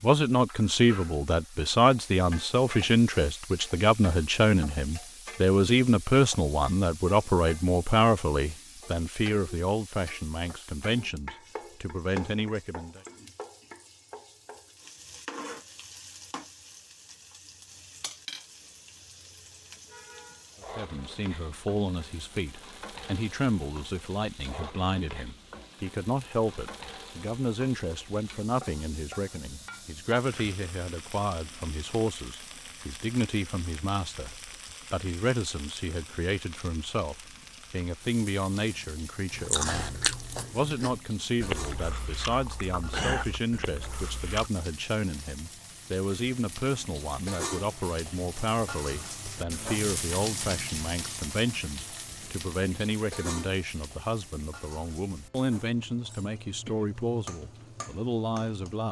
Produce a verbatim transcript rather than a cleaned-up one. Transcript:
Was it not conceivable that, besides the unselfish interest which the governor had shown in him, there was even a personal one that would operate more powerfully than fear of the old-fashioned Manx conventions to prevent any recommendation? Heaven seemed to have fallen at his feet, and he trembled as if lightning had blinded him. He could not help it. The governor's interest went for nothing in his reckoning. His gravity he had acquired from his horses, his dignity from his master, but his reticence he had created for himself, being a thing beyond nature in creature or man. Was it not conceivable that, besides the unselfish interest which the governor had shown in him, there was even a personal one that would operate more powerfully than fear of the old-fashioned Manx conventions to prevent any recommendation of the husband of the wrong woman? All inventions to make his story plausible, the little lies of love.